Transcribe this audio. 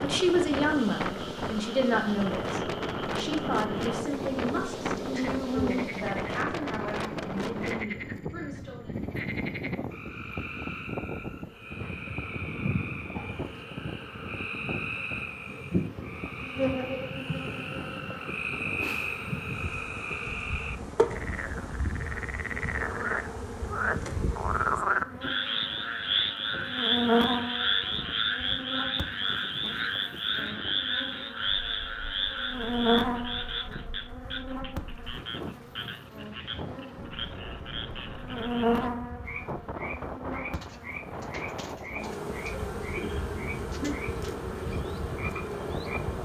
But she was a young mother, and she did not know this. She thought they simply must stay in the room about half an hour and brimstone.